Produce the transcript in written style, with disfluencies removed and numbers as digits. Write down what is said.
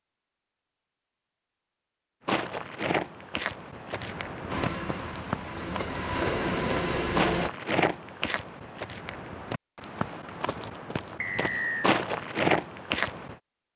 (no speech)